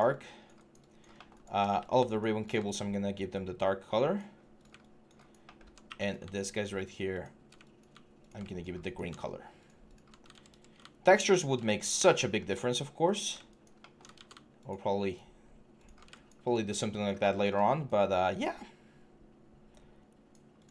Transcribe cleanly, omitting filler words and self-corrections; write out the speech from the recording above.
dark. All of the ribbon cables, I'm gonna give them the dark color. And this guy's right here, I'm gonna give it the green color. Textures would make such a big difference, of course. We'll probably do something like that later on, but yeah.